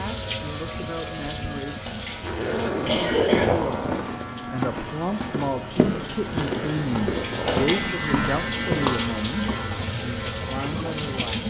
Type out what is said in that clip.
And a plump Maltese kitten cleaning. This is the doubtful woman.